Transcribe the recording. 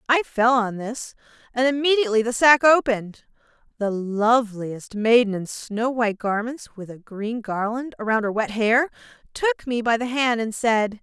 I fell on this, and immediately the sack opened. The loveliest maiden in snow-white garments, with a green garland around her wet hair, took me by the hand and said,